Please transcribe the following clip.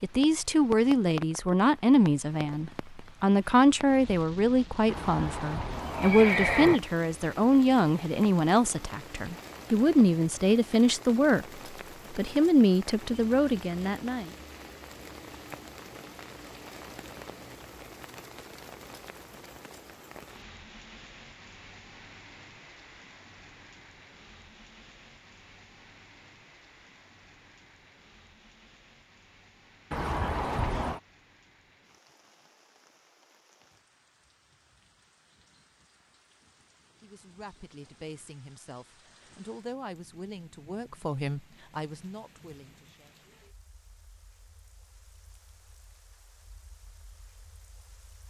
Yet these two worthy ladies were not enemies of Anne. On the contrary, they were really quite fond of her, and would have defended her as their own young had anyone else attacked her. He wouldn't even stay to finish the work, but him and me took to the road again that night. He was rapidly debasing himself, and although I was willing to work for him, I was not willing to share.